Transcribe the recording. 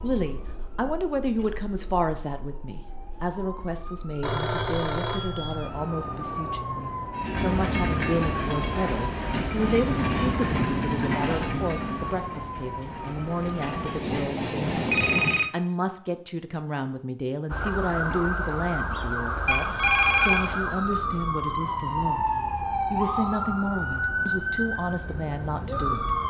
Lily, I wonder whether you would come as far as that with me. As the request was made, Mrs. Dale lifted her daughter almost beseechingly. Her much having been, of course, settled, he was able to speak of his visit as a matter of course at the breakfast table on the morning after the girls' dinner. I must get you to come round with me, Dale, and see what I am doing to the land, the Earl said. John, if you understand what it is to love, you will say nothing more of it. He was too honest a man not to do it.